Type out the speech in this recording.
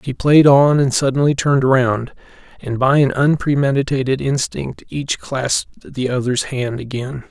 He played on and suddenly turned around, and by an unpremeditated instinct, each clasped the other's hand again.